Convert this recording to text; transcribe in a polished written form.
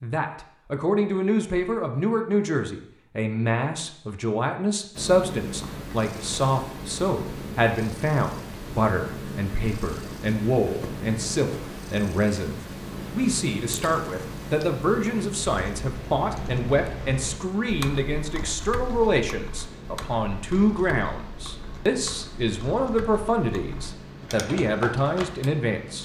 That, according to a newspaper of Newark, New Jersey, a mass of gelatinous substance like soft soap had been found. Butter and paper and wool and silk and resin. We see, to start with, that the virgins of science have fought and wept and screamed against external relations upon 2 grounds. This is one of the profundities that we advertised in advance.